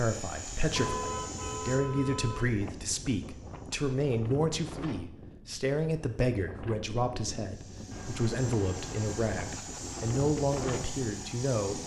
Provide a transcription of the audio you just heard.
terrified, petrified, daring neither to breathe, to speak, to remain, nor to flee, staring at the beggar who had dropped his head, which was enveloped in a rag, and no longer appeared to know